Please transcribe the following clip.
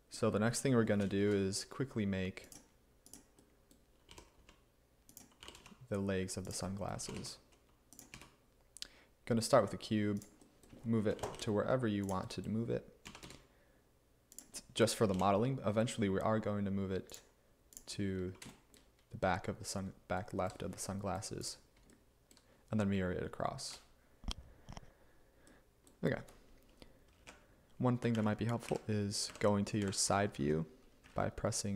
So the next thing we're going to do is quickly make the legs of the sunglasses. I'm going to start with a cube, move it to wherever you want to move it. It's just for the modeling. Eventually we are going to move it to the back left of the sunglasses, and then mirror it across. Okay. One thing that might be helpful is going to your side view by pressing